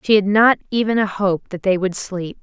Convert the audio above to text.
She had not even a hope that they would sleep.